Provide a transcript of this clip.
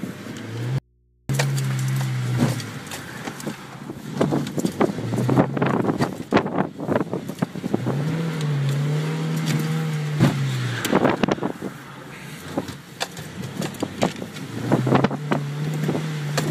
(no speech)